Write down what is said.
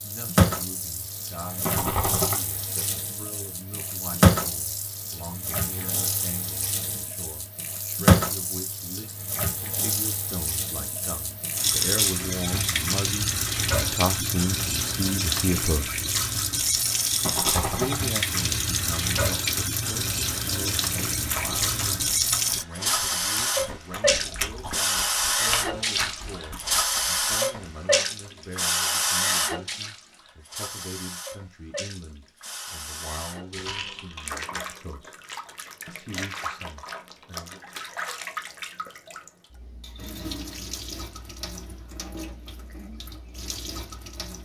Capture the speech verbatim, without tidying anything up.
Nothing moving sky, the thrill of milky white foam along the near tangles of the shore, shreds of which lit contiguous stones like tongues. The air was warm, muggy, and Cox seemed to see the sea approach. At three in the afternoon, he found himself to the first of the hills and the wild rain. It rained to the roof, it rained to the hills, and it fell over the shore, and forming a monotonous barrier between the ocean and cultivated country inland and the wilder scenery of the coast. She reached the summit, and